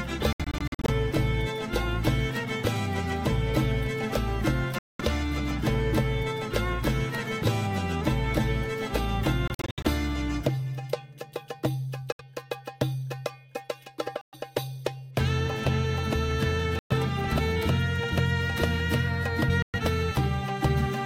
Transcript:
(no speech)